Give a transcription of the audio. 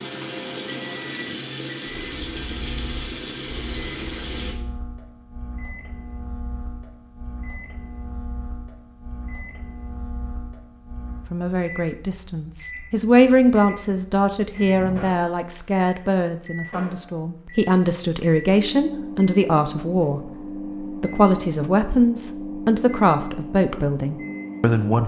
From a very great distance. His wavering glances darted here and there like scared birds in a thunderstorm. He understood irrigation and the art of war, the qualities of weapons and the craft of boat building. More than